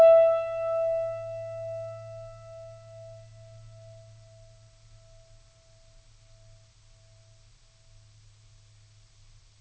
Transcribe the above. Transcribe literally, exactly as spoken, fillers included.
(no speech)